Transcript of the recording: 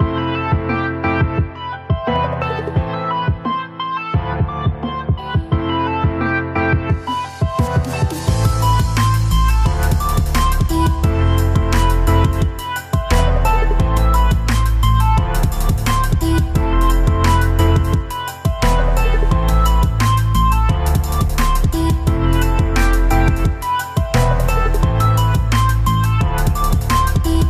(no speech)